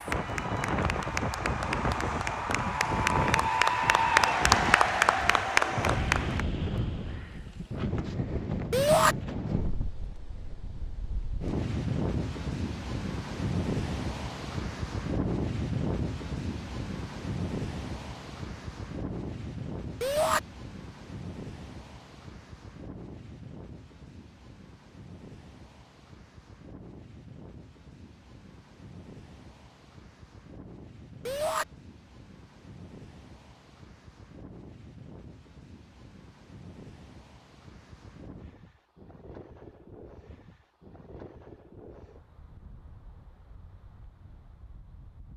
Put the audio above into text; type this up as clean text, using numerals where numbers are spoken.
(no speech)